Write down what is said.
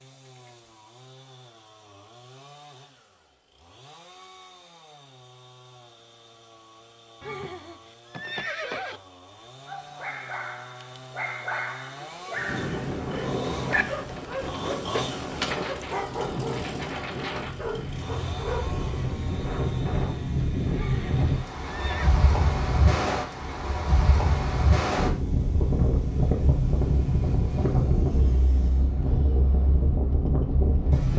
(no speech)